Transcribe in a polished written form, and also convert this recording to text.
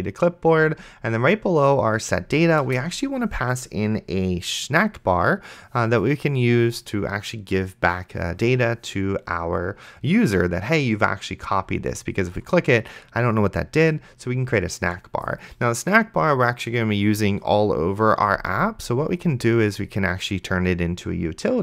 to clipboard, and then right below our set data, we actually want to pass in a snack bar that we can use to actually give back data to our user that, hey, you've actually copied this, because if we click it, I don't know what that did, so we can create a snack bar. Now the snack bar we're actually going to be using all over our app, so what we can do is we can actually turn it into a utility